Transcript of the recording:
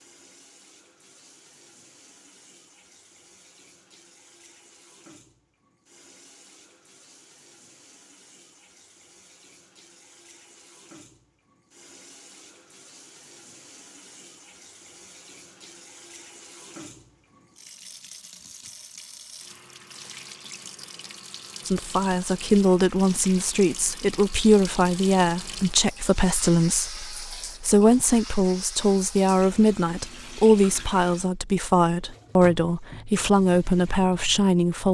And fires are kindled at once in the streets, it will purify the air and check the pestilence. So when St. Paul's tolls the hour of midnight, all these piles are to be fired. Corridor, he flung open a pair of shining